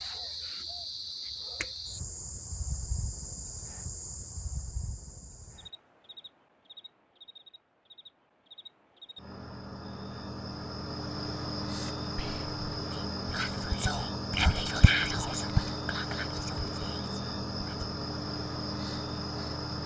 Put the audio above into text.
(no speech)